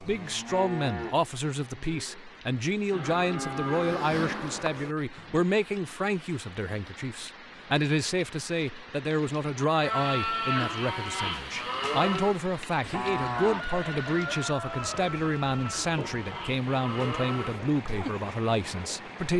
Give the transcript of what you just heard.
Big strong men, officers of the peace, and genial giants of the Royal Irish Constabulary were making frank use of their handkerchiefs, and it is safe to say that there was not a dry eye in that record assemblage. I'm told for a fact he ate a good part of the breeches off a constabulary man in Santry that came round one time with a blue paper about a licence.